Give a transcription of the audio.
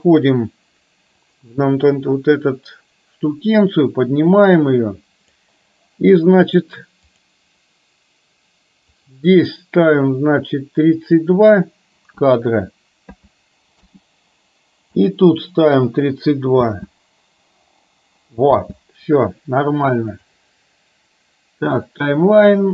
Входим нам вот эту штукенцию, поднимаем ее. И, значит, здесь ставим, значит, 32 кадра. И тут ставим 32. Вот, все, нормально. Так, таймлайн.